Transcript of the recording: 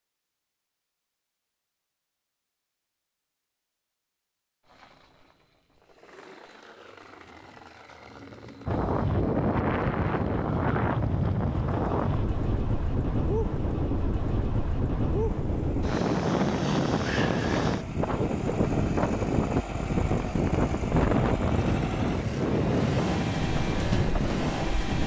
(no speech)